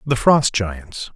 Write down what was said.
The Frost Giants.